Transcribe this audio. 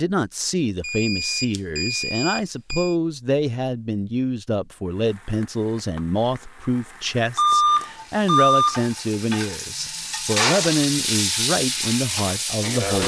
did not see the famous Sears, and I suppose they had been used up for lead pencils and moth-proof chests and relics and souvenirs, for Lebanon is right in the heart of the Holy